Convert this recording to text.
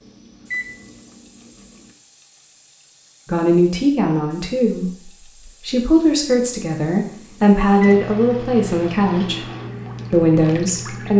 Got a new tea gown on, too. She pulled her skirts together, then patted a little place on the couch. The windows and